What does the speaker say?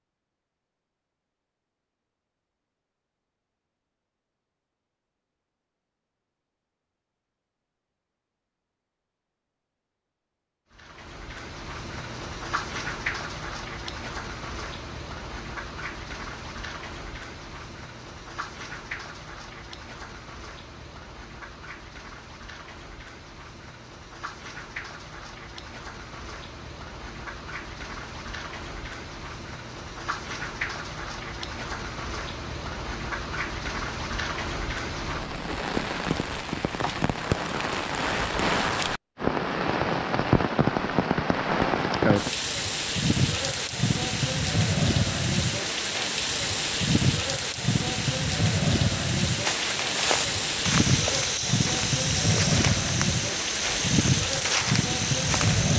Right.